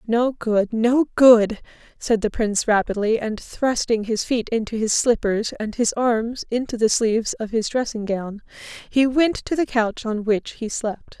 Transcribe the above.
No good, no good, said the prince rapidly, and thrusting his feet into his slippers and his arms into the sleeves of his dressing gown, he went to the couch on which he slept.